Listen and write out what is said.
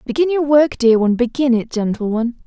Begin your work, dear one, begin it, gentle one.